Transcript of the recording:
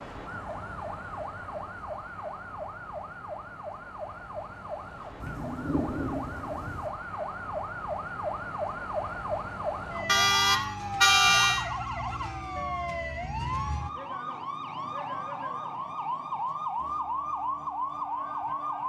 (no speech)